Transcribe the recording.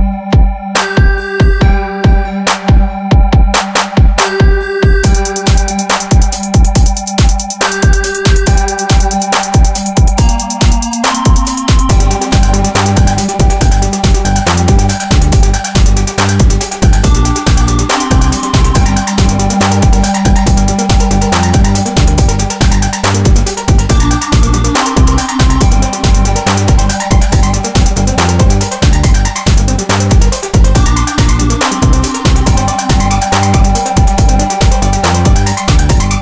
(no speech)